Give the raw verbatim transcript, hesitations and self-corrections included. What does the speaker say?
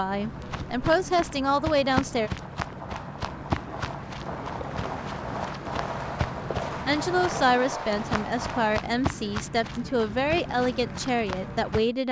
and protesting all the way downstairs. Angelo Cyrus Bantam Esquire M C stepped into a very elegant chariot that waited